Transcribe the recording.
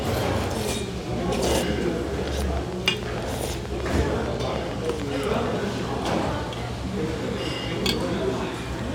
(no speech)